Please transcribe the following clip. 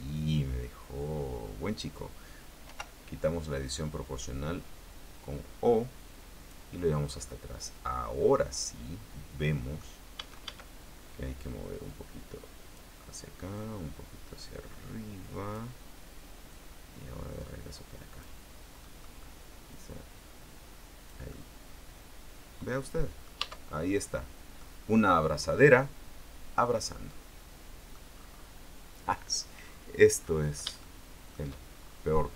Y me dejó buen chico. Quitamos la adición proporcional con O y lo llevamos hasta atrás. Ahora sí vemos que hay que mover un poquito hacia acá, un poquito hacia arriba y ahora de regreso para acá. Ahí. Vea usted, ahí está, una abrazadera abrazando. Esto es el peor